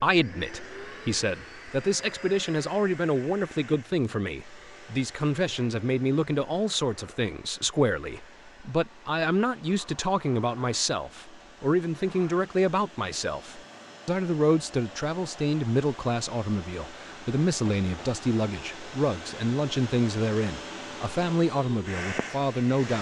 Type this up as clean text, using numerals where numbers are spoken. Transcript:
"I admit," he said, "that this expedition has already been a wonderfully good thing for me. These confessions have made me look into all sorts of things, squarely. But I'm not used to talking about myself, or even thinking directly about myself." On the side of the road stood a travel-stained middle-class automobile, with a miscellany of dusty luggage, rugs, and luncheon things therein. A family automobile with a father, no doubt,